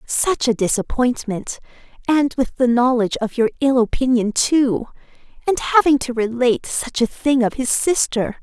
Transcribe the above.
Such a disappointment, and with the knowledge of your ill opinion too, and having to relate such a thing of his sister.